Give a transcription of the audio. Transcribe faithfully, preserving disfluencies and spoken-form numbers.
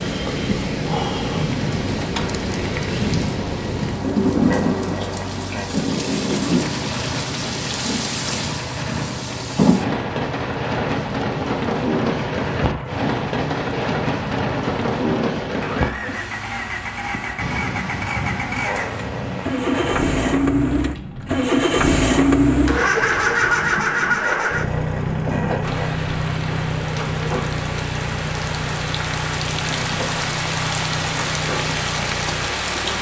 (no speech)